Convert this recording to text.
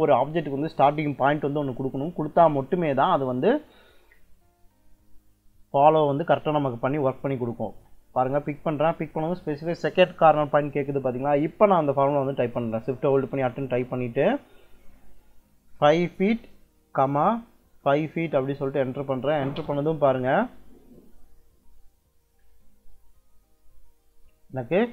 ஒரு ஆப்ஜெக்ட்டுக்கு வந்து starting point வந்து ஒன்று கொடுக்கணும். கொடுத்தா மட்டுமே தான் அது வந்து ஃபாலோ வந்து கரெக்டாக நமக்கு பண்ணி ஒர்க் பண்ணி கொடுக்கும். பாருங்கள் பிக் பண்ணுறேன். பிக் பண்ணும்போது ஸ்பெசிஃபை செகண்ட் கார்னர் பாயிண்ட் கேட்குது பார்த்தீங்களா. இப்போ நான் அந்த ஃபார்முலா வந்து டைப் பண்ணுறேன். ஷிஃப்ட் ஹோல்டு பண்ணி அட்டன் டைப் பண்ணிவிட்டு 5 feet, 5 feet அப்படி சொல்லிட்டு என்ட்ரு பண்ணுறேன். என்ட்ரு பண்ணதும் பாருங்கள் எனக்கு